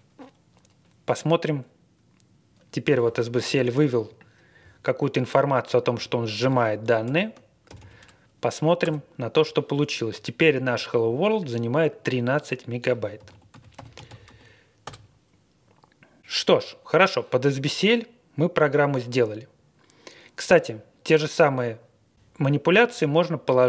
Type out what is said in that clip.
Посмотрим. Теперь вот SBCL вывел какую-то информацию о том, что он сжимает данные. Посмотрим на то, что получилось. Теперь наш Hello World занимает 13 мегабайт. Что ж, хорошо, под SBCL мы программу сделали. Кстати, те же самые манипуляции можно положить